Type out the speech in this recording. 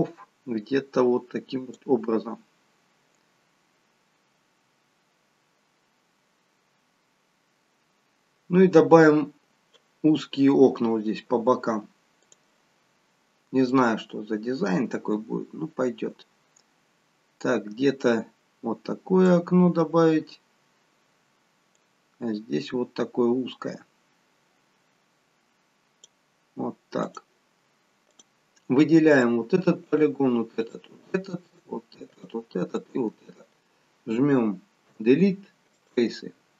где-то вот таким вот образом. Ну и добавим узкие окна вот здесь по бокам. Не знаю, что за дизайн такой будет, но пойдет. Так, где-то вот такое окно добавить. А здесь вот такое узкое. Вот так. Выделяем вот этот полигон, вот этот, вот этот и вот этот. Жмем Delete, Space.